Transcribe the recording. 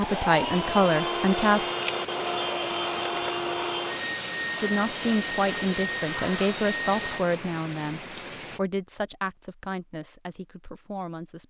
appetite and color, and Cass did not seem quite indifferent, and gave her a soft word now and then, or did such acts of kindness as he could perform unsuspected.